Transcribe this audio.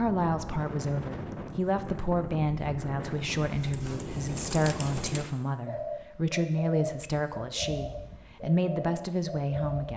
Carlyle's part was over. He left the poor band exiled to a short interview with his hysterical and tearful mother, Richard nearly as hysterical as she, and made the best of his way home again.